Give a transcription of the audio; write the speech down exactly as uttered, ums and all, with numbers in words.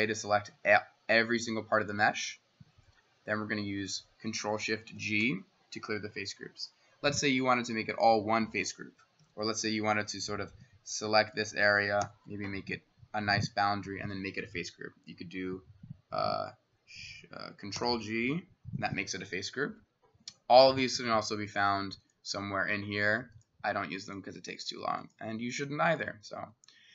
to select every single part of the mesh. Then we're going to use Control Shift G to clear the face groups. Let's say you wanted to make it all one face group, or let's say you wanted to sort of select this area, maybe make it a nice boundary, and then make it a face group. You could do uh, uh, Control G, and that makes it a face group. All of these can also be found somewhere in here. I don't use them because it takes too long, and you shouldn't either. So